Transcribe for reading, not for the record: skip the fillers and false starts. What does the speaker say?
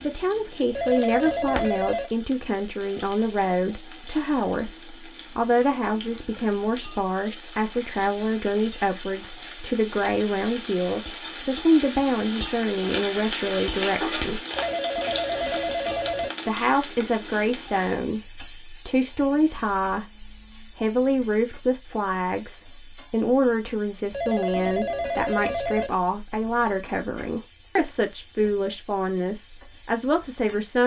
The town of Keighley never quite melts into country on the road to Haworth, although the houses become more sparse as the traveller journeys upwards to the grey round hills that seem to bound his journey in a westerly direction. The house is of grey stone, 2 stories high, heavily roofed with flags, in order to resist the wind that might strip off a lighter covering. There is such foolish fondness, as well to save her son